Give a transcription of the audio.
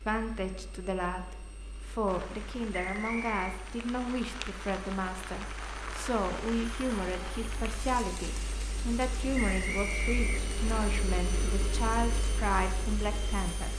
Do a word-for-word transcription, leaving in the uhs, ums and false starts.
advantage to the lad, for the kinder among us did not wish to fret the master, so we humoured his partiality, and that humour was rich nourishment to the child's pride and black temper.